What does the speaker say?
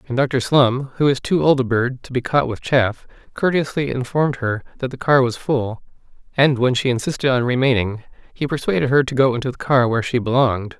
and Dr. Slum, who was too old a bird to be caught with chaff, courteously informed her that the car was full, and when she insisted on remaining, he persuaded her to go into the car where she belonged,